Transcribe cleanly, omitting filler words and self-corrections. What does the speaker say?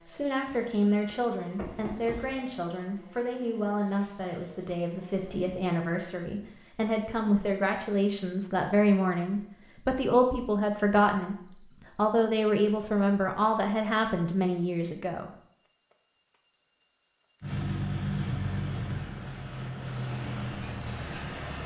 Soon after came their children and their grandchildren, for they knew well enough that it was the day of the 50th anniversary, and had come with their gratulations that very morning. But the old people had forgotten it, although they were able to remember all that had happened many years ago.